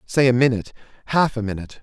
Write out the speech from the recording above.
Say a minute, half a minute.